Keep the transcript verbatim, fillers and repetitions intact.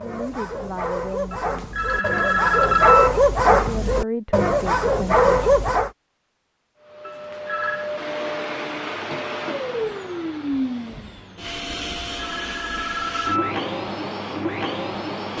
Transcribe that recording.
Believe it allowed Williamson and had hurried to escape the sensation.